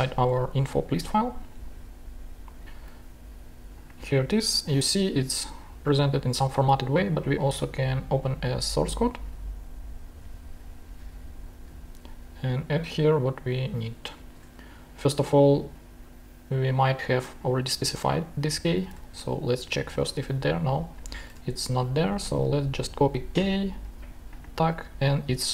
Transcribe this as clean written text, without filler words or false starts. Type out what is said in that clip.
our info list file. Here it is. You see it's presented in some formatted way, but we also can open a source code and add here what we need. First of all, we might have already specified this key, so let's check first if it's there. No, it's not there, so let's just copy key tag, and it's